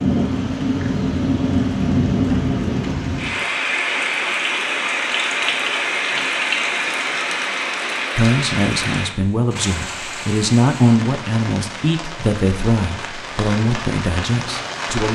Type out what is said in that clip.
Parents, as has been well observed, it is not on what animals eat that they thrive, but on what they digest.